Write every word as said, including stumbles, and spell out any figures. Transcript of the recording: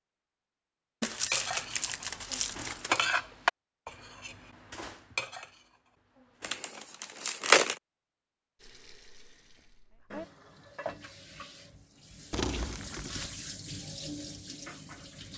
(no speech)